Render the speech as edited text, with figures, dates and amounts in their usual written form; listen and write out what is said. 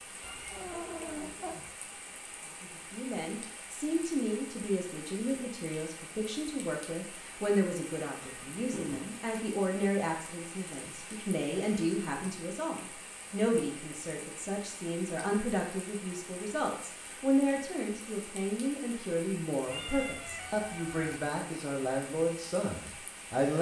You men seemed to me to be as legitimate materials for fiction to work with when there was a good object for using them, as the ordinary accidents and events which may and do happen to us all. Nobody can assert that such scenes are unproductive of useful results when they are turned to a plainly and purely moral purpose. You bring back as our landlord's son.